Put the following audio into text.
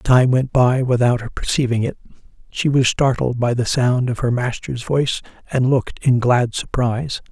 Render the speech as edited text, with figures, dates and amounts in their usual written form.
Time went by without her perceiving it. She was startled by the sound of her master's voice and looked in glad surprise.